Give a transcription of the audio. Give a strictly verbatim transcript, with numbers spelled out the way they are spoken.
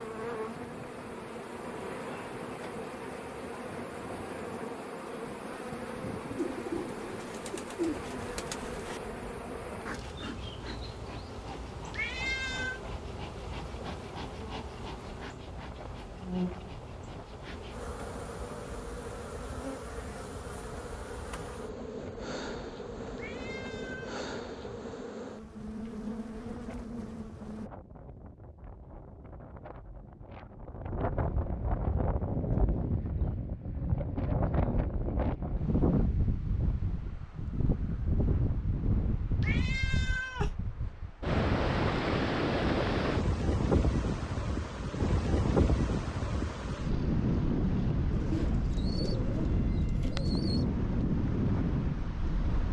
(no speech)